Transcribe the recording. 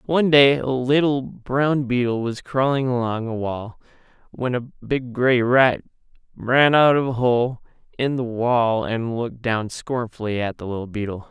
One day, a little brown beetle was crawling along a wall when a big gray rat ran out of a hole in the wall and looked down scornfully at the little beetle.